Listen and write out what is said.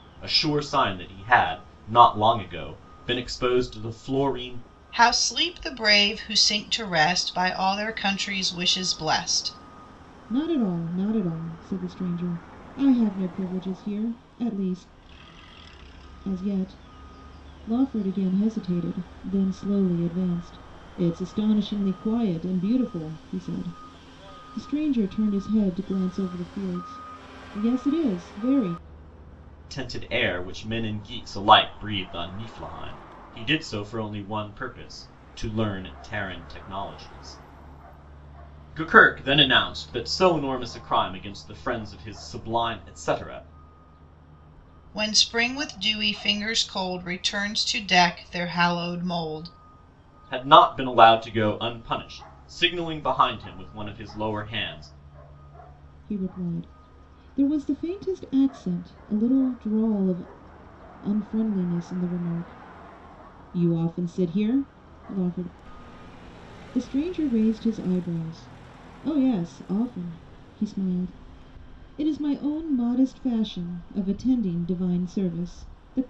a sure sign that he had, not long ago, been exposed to the fluorine. How sleep the brave who sink to rest, by all their country's wishes blessed. Not at all, not at all, said the stranger. I have no privileges here, at least, as yet. Lawford again hesitated, then slowly advanced. It's astonishingly quiet and beautiful, he said. The stranger turned his head to glance over the fields. Yes, it is, very. Tinted air which men and geeks alike breathed on Niflheim. He did so for only one purpose, to learn Terran technologies. Gurkirk then announced that so enormous a crime against the friends of his sublime, etc. When spring with dewy fingers cold returns to deck their hallowed mold, had not been allowed to go unpunished, signaling behind him with one of his lower hands. He replied. There was the faintest accent, a little drawl of unfriendliness in the remark. You often sit here? Lawford. The stranger raised his eyebrows. Oh yes, often, he smiled. It is my own modest fashion of attending divine service. The